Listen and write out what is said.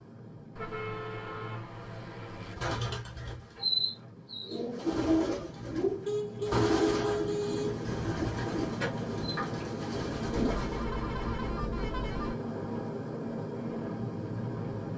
(no speech)